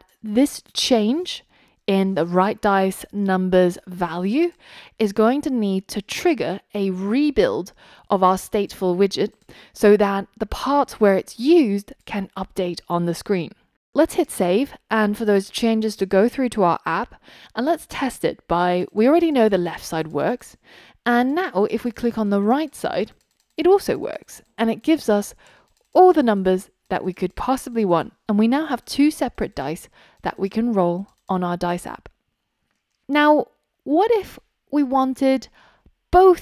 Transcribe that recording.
this change in the right dice numbers value is going to need to trigger a rebuild of our stateful widget so that the parts where it's used can update on the screen. Let's hit save and for those changes to go through to our app, and let's test it we already know the left side works, and now if we click on the right side, it also works and it gives us all the numbers that we could possibly want, and we now have 2 separate dice that we can roll on our dice app. Now, what if we wanted both